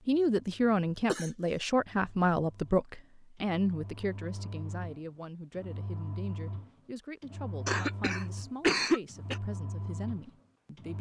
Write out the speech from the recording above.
He knew that the Huron encampment lay a short half-mile up the brook, and, with the characteristic anxiety of one who dreaded a hidden danger, he was greatly troubled at not finding the smallest trace of the presence of his enemy.